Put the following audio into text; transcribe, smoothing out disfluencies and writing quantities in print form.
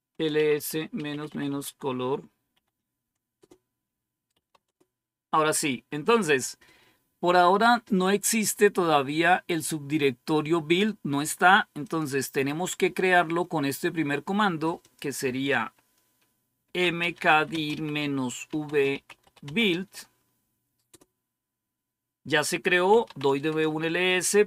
ls color. Ahora sí, entonces, por ahora no existe todavía el subdirectorio build, no está, entonces tenemos que crearlo con este primer comando que sería mkdir-v build. Ya se creó, doy de v1 ls,